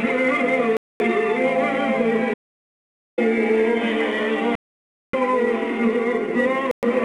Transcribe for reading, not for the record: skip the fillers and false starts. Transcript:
(no speech)